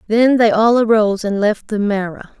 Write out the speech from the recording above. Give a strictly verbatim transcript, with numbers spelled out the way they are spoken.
Then they all arose and left the marah.